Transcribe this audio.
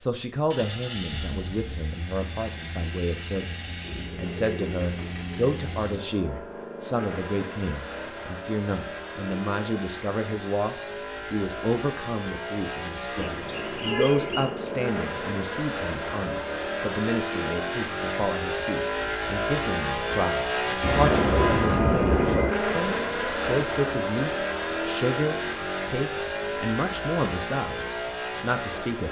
So she called a handmaid that was with her in her apartment by way of service, and said to her, "Go to Ardashir, son of the great king, and fear not." When the miser discovered his loss, he was overcome with grief and despair. He rose up standing, and received her with honor. But the minister made haste to fall at his feet, and kissing him, cried, "Pardon her of her revenge. Prince, choice bits of meat, sugar, cake, and much more besides, not to speak of